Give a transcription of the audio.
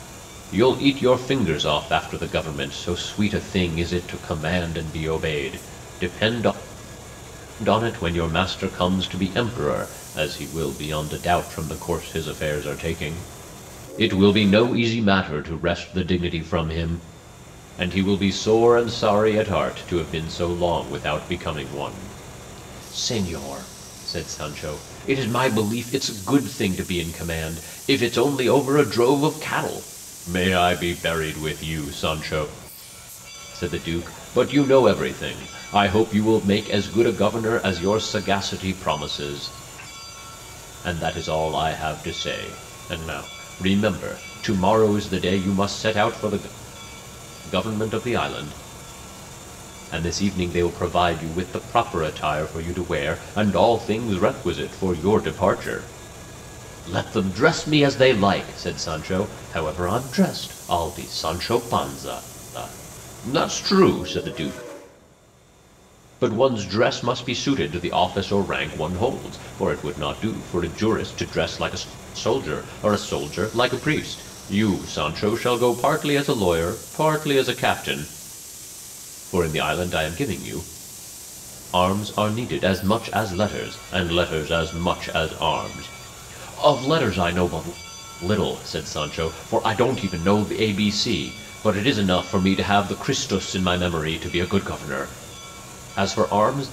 You'll eat your fingers off after the government, so sweet a thing is it to command and be obeyed. Depend on it when your master comes to be emperor, as he will beyond a doubt from the course his affairs are taking. It will be no easy matter to wrest the dignity from him, and he will be sore and sorry at heart to have been so long without becoming one. Senor, said Sancho, it is my belief it's a good thing to be in command, if it's only over a drove of cattle. May I be buried with you, Sancho, said the Duke, but you know everything. I hope you will make as good a governor as your sagacity promises. And that is all I have to say. And now, remember, tomorrow is the day you must set out for the government of the island. And this evening they will provide you with the proper attire for you to wear, and all things requisite for your departure. Let them dress me as they like, said Sancho. However I'm dressed, I'll be Sancho Panza. That's true, said the Duke. But one's dress must be suited to the office or rank one holds, for it would not do for a jurist to dress like a soldier, or a soldier like a priest. You, Sancho, shall go partly as a lawyer, partly as a captain. For in the island I am giving you, arms are needed as much as letters, and letters as much as arms. Of letters I know but little, said Sancho, for I don't even know the ABC, but it is enough for me to have the Christus in my memory to be a good governor. As for arms,